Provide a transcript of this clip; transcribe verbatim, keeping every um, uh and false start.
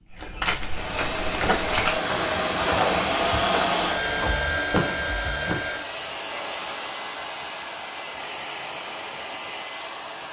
(no speech)